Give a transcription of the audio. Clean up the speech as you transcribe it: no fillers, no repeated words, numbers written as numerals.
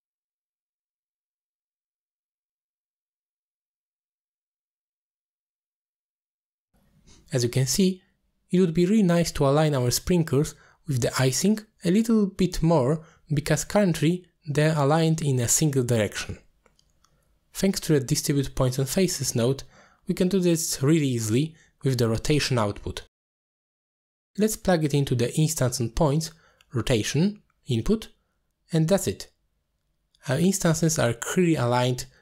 As you can see, it would be really nice to align our sprinkles with the icing a little bit more, because currently they're aligned in a single direction. Thanks to the Distribute Points and Faces node, we can do this really easily with the rotation output. Let's plug it into the instance on points, rotation, input, and that's it. Our instances are clearly aligned